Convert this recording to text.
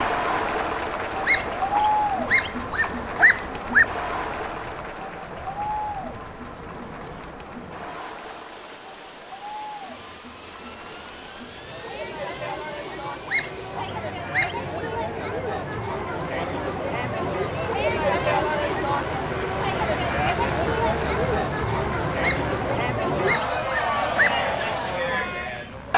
(no speech)